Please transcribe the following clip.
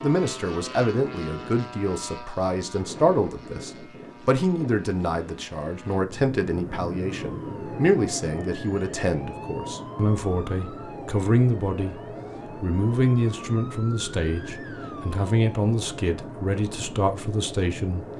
The minister was evidently a good deal surprised and startled at this, but he neither denied the charge nor attempted any palliation, merely saying that he would attend, of course. Pianoforte, covering the body, removing the instrument from the stage, and having it on the skid ready to start for the station,